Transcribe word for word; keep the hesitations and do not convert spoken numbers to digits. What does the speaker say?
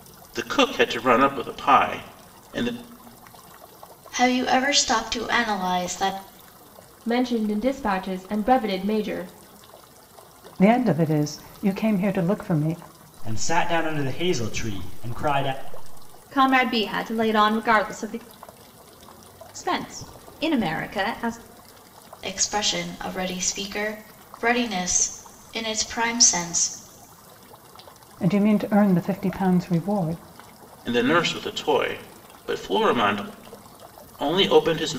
The cook had to run up with a pie, and the... Have you ever stopped to analyze that mentioned in dispatches and breveted Major? The end of it is, you came here to look for me. And sat down under the hazel tree and cried out. Comrade B had to lay it on regardless of the expense. In America, as expression of ready speaker, readiness in its prime sense. And you mean to earn the fifty pounds reward? And the nurse with a toy, but Florimond only opened his